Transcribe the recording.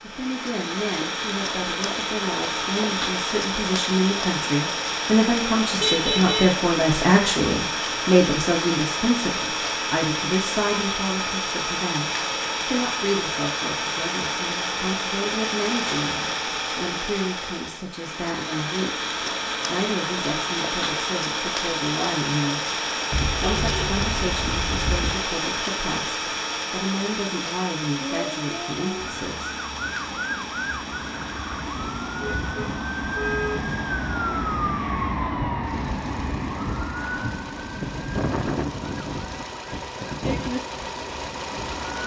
But then again, men who have directed their lives aimed at a certain position in the country, and have unconsciously, but not therefore less actually, made themselves indispensable, either to this side in politics or to that, cannot free themselves altogether from the responsibility of managing them, when a period comes such as that when neither of these excellent public servants could hold the line anymore. One such conversation was those recorded for the past, but a man doesn't lie when he exaggerates an emphasis.